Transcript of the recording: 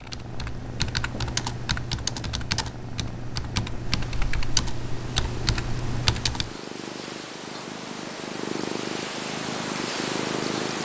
(no speech)